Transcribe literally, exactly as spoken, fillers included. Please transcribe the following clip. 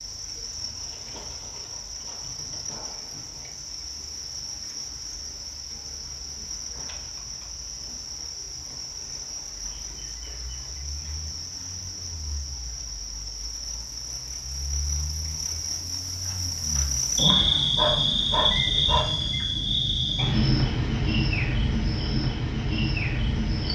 (no speech)